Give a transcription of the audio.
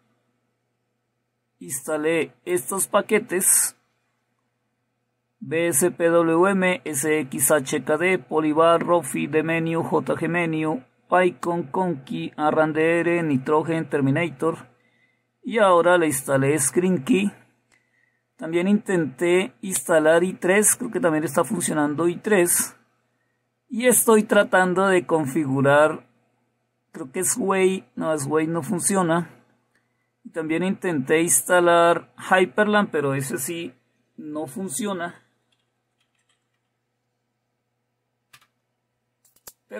instalé estos paquetes BSPWM, SXHKD, Polybar, Rofi, Dmenu, JGMenu, PyCon, Conky, ArranDR, Nitrogen, Terminator, y ahora le instalé ScreenKey. También intenté instalar i3, creo que también está funcionando i3, y estoy tratando de configurar, creo que Sway no funciona. Y también intenté instalar Hyperland, pero ese sí no funciona.